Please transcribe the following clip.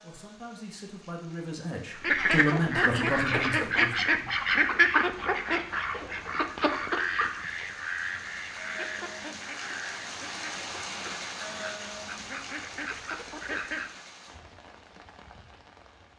Well, sometimes he sitteth by the river's edge, to lament the forgotten country.